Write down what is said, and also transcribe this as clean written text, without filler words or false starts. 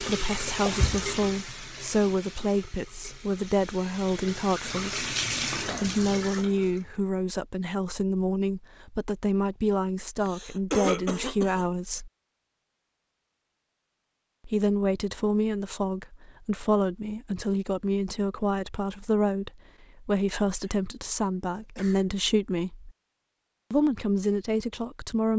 The pest houses were full, so were the plague pits where the dead were hurled in cartfuls, and no one knew who rose up in health in the morning but that they might be lying stark and dead in a few hours. He then waited for me in the fog and followed me until he got me into a quiet part of the road, where he first attempted to sandbag and then to shoot me. "The woman comes in at 8 o'clock tomorrow